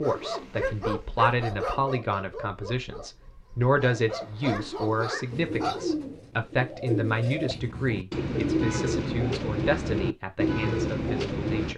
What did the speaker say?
force that can be plotted in a polygon of compositions, nor does its use or significance affect in the minutest degree its vicissitudes or destiny at the hands of physical nature.